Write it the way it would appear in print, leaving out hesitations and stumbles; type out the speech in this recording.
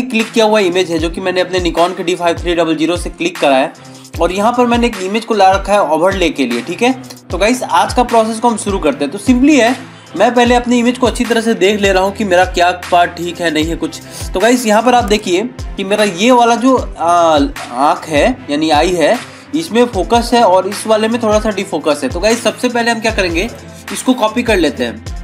Click किया हुआ image है जो कि मैंने अपने निकॉन के D5300 से क्लिक करा है और यहाँ पर मैंने एक इमेज को ला रखा है ओवरले के लिए, ठीक है। तो गाइस आज का प्रोसेस को हम शुरू करते हैं। तो सिंपली है, मैं पहले अपनी इमेज को अच्छी तरह से देख ले रहा हूँ कि मेरा क्या पार्ट ठीक है नहीं है कुछ। तो गाइस यहाँ पर आप देखिए कि मेरा ये वाला जो आँख है यानी आई है, इसमें फोकस है और इस वाले में थोड़ा सा डिफोकस है। तो गाइस सबसे पहले हम क्या करेंगे, इसको कॉपी कर लेते हैं।